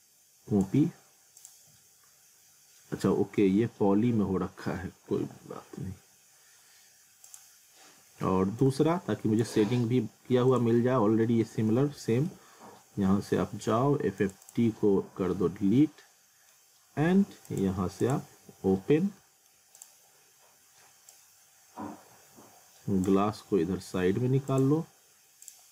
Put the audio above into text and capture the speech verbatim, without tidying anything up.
Copy. अच्छा okay, ये poly में हो रखा है, कोई बात नहीं। और दूसरा, ताकि मुझे सेटिंग भी किया हुआ मिल जाए ऑलरेडी, ये सिमिलर सेम, यहाँ से आप जाओ, एफ एफ टी को कर दो डिलीट, एंड यहाँ से आप ओपन, ग्लास को इधर साइड में निकाल लो,